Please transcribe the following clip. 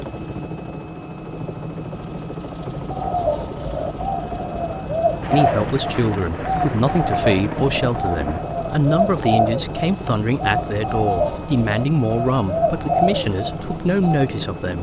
Many helpless children with nothing to feed or shelter them. A number of the Indians came thundering at their door, demanding more rum, but the commissioners took no notice of them.